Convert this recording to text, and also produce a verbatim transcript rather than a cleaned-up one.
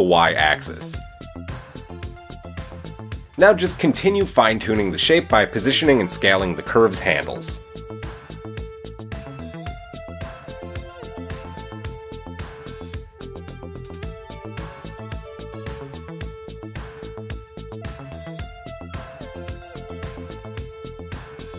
the y-axis. Now just continue fine-tuning the shape by positioning and scaling the curve's handles.